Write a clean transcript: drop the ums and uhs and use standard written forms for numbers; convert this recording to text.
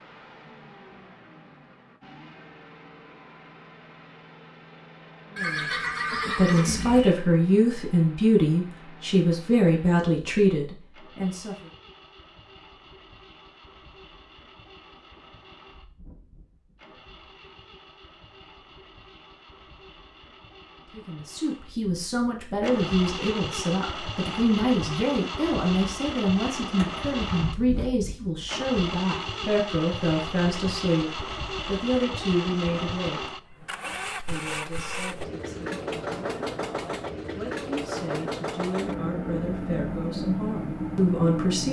But in spite of her youth and beauty, she was very badly treated and suffered. Taking the soup, he was so much better that he was able to sit up. But the Green Knight is very ill, and they say that unless he can cure within 3 days, he will surely die. Petro fell fast asleep, but the other two remained awake. The eldest said to himself, "What do you say to doing our brother Ferko some harm?" Who, on perceiving